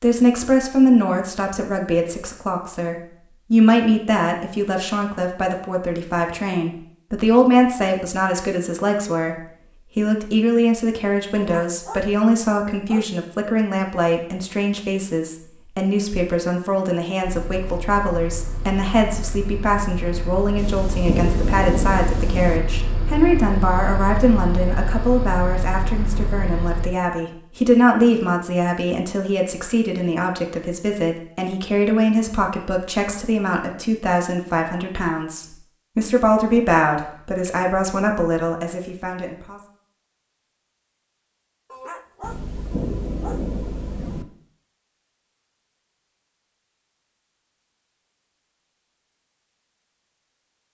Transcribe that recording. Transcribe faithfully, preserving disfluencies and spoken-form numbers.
There's an express from the north, stops at Rugby at six o'clock, sir. You might meet that, if you left Shorncliffe by the four thirty-five train." But the old man's sight was not as good as his legs were. He looked eagerly into the carriage windows, but he only saw a confusion of flickering lamplight and strange faces, and newspapers unfurled in the hands of wakeful travellers, and the heads of sleepy passengers rolling and jolting against the padded sides of the carriage. Henry Dunbar arrived in London a couple of hours after Mister Vernon left the Abbey. He did not leave Maudesley Abbey until he had succeeded in the object of his visit, and he carried away in his pocket-book cheques to the amount of two thousand five hundred pounds. Mister Balderby bowed, but his eyebrows went up a little, as if he found it impossible.